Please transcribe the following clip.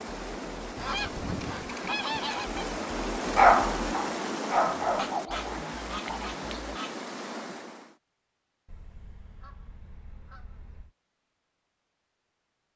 (no speech)